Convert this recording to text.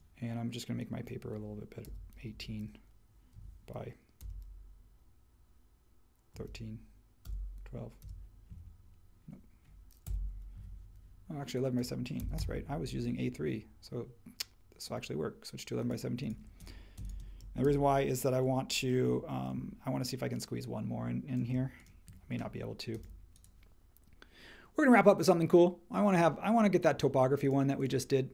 And I'm just going to make my paper a little bit better, 18 by 13, 12. Nope. Oh, actually 11 by 17. That's right. I was using A3, so this will actually work. Switch to 11 by 17. And the reason why is that I want to see if I can squeeze one more in here. I may not be able to. We're gonna wrap up with something cool. I want to get that topography one that we just did.